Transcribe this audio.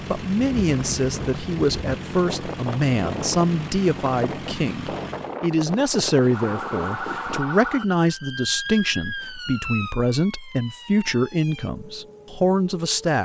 but many insist that he was at first a man, some deified king. It is necessary, therefore, to recognize the distinction between present and future incomes. Horns of a stag